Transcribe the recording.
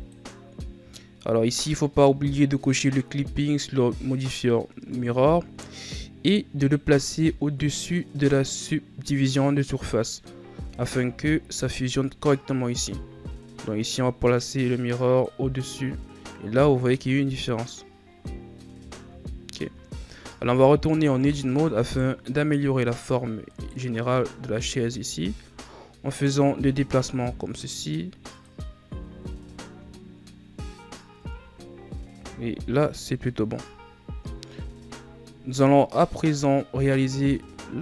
Alors ici, il ne faut pas oublier de cocher le clipping sur le modifier mirror et de le placer au-dessus de la subdivision de surface afin que ça fusionne correctement ici. Donc ici, on va placer le mirror au-dessus et là, vous voyez qu'il y a eu une différence. Ok. Alors on va retourner en Edit Mode afin d'améliorer la forme générale de la chaise ici en faisant des déplacements comme ceci. Et là, c'est plutôt bon. Nous allons à présent réaliser